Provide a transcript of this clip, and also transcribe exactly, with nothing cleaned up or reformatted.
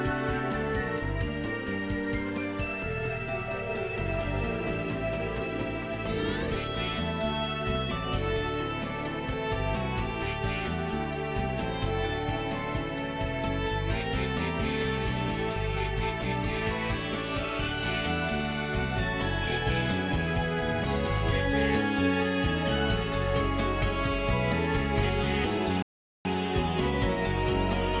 (no speech)